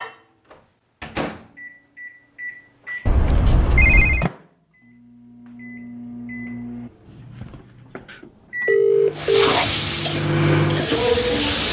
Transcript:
(no speech)